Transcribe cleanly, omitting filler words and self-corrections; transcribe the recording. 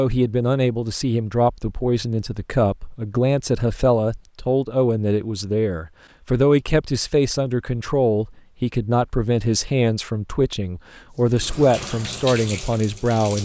Though he had been unable to see him drop the poison into the cup, a glance at Hafela told Owen that it was there. For though he kept his face under control, he could not prevent his hands from twitching, or the sweat from starting upon his brow and